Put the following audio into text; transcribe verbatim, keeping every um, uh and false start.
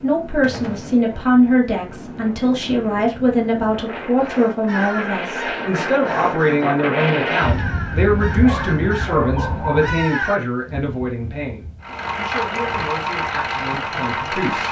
No person was seen upon her decks until she arrived within about a quarter of a mile of us. Instead of operating on their own account, they are reduced to mere servants of attaining pleasure and avoiding pain. We shall be at the mercy of accident and caprice.